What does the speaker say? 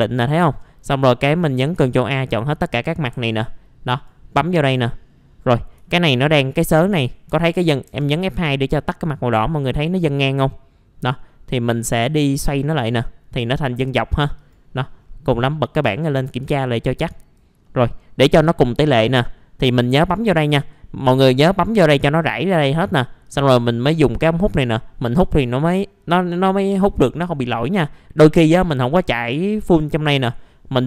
định nè, thấy không? Xong rồi cái mình nhấn Ctrl A chọn hết tất cả các mặt này nè. Đó, bấm vào đây nè. Rồi, cái này nó đang cái sớ này, có thấy cái dần, em nhấn F2 để cho tắt cái mặt màu đỏ, mọi người thấy nó dần ngang không? Đó, thì mình sẽ đi xoay nó lại nè, thì nó thành dần dọc ha. Đó, cùng lắm bật cái bảng này lên kiểm tra lại cho chắc. Rồi, để cho nó cùng tỷ lệ nè, thì mình nhớ bấm vào đây nha. Mọi người nhớ bấm vào đây cho nó rải ra đây hết nè. Xong rồi mình mới dùng cái ống hút này nè, mình hút thì nó mới hút được, nó không bị lỗi nha. Đôi khi á mình không có chảy full trong đây nè, mình